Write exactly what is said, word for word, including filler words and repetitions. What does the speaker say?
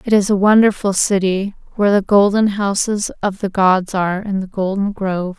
It is a wonderful city, where the golden houses of the gods are in the golden grove.